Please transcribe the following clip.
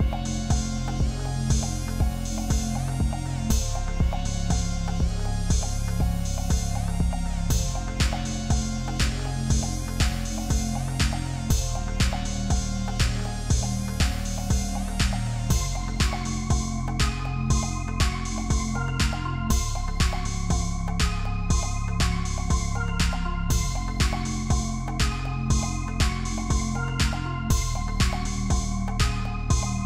(no speech)